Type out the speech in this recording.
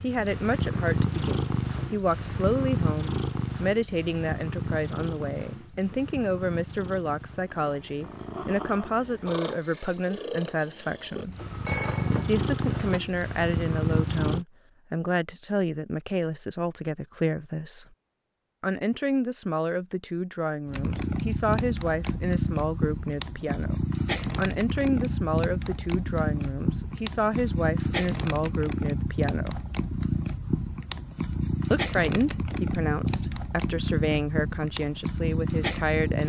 He hadn't much at heart to begin. He walked slowly home, meditating that enterprise on the way, and thinking over Mr. Verloc's psychology in a composite mood of repugnance and satisfaction. The Assistant Commissioner added in a low tone, "I'm glad to tell you that Michaelis is altogether clear of this." On entering the smaller of the two drawing rooms, he saw his wife in a small group near the piano. "Look frightened," he pronounced, after surveying her conscientiously with his tired and